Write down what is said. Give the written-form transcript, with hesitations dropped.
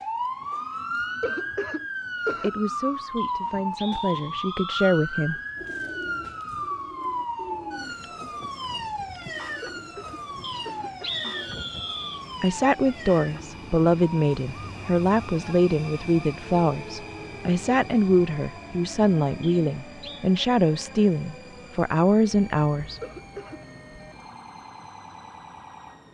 It was so sweet to find some pleasure she could share with him. I sat with Doris, beloved maiden. Her lap was laden with wreathed flowers. I sat and wooed her, through sunlight wheeling, and shadows stealing, for hours and hours.